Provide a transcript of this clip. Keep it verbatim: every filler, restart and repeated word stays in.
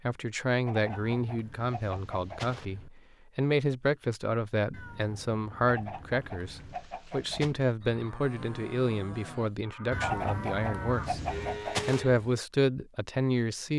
after trying that green-hued compound called coffee, and made his breakfast out of that and some hard crackers, which seemed to have been imported into Ilium before the introduction of the iron horse, and to have withstood a ten years' siege